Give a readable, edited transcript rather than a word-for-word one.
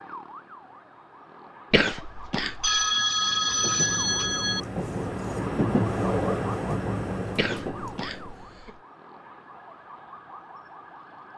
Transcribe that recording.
(no speech)